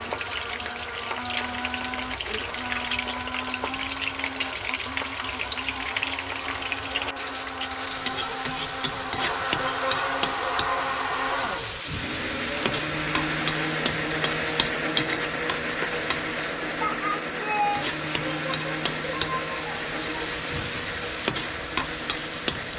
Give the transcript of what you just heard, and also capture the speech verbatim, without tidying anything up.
(no speech)